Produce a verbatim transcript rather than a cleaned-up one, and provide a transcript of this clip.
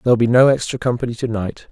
There'll be no extra company tonight.